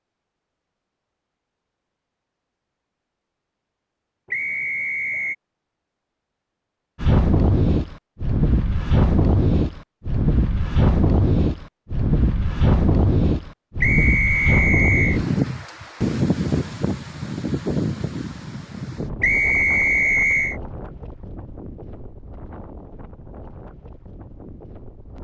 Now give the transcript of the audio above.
(no speech)